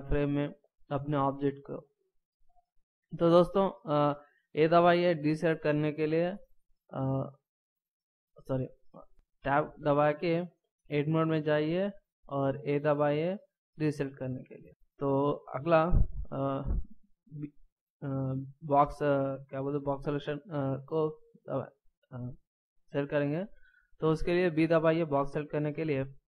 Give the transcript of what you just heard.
Frame में अपने object को। तो दोस्तों ये दबाइए डीसेलेक्ट करने के लिए, टैब दबा के एडिट मोड में जाइए और ये दबाइए डीसेलेक्ट करने के लिए। तो अगला बॉक्स क्या बोलते बॉक्स सिलेक्शन को सेलेक्ट करेंगे। तो उसके लिए बी दबाइए बॉक्स सेलेक्ट करने के लिए।